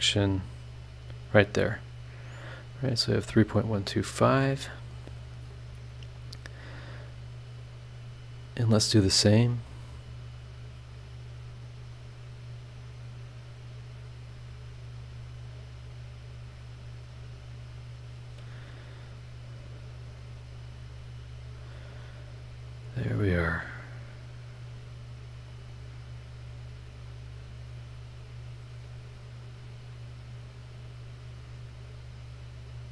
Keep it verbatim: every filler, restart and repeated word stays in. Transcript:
section right there. Right, so we have three point one two five. And let's do the same. There we are.